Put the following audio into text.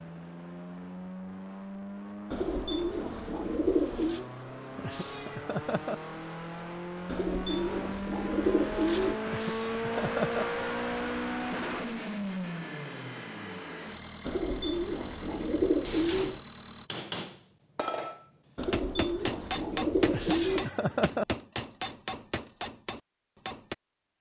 (no speech)